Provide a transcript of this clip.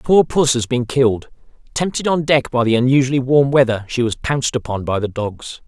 Poor Puss has been killed. Tempted on deck by the unusually warm weather, she was pounced upon by the dogs.